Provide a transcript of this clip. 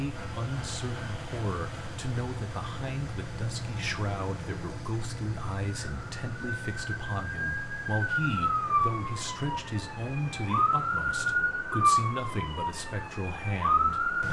deep, uncertain horror to know that behind the dusky shroud there were ghostly eyes intently fixed upon him, while he, though he stretched his own to the utmost, could see nothing but a spectral hand.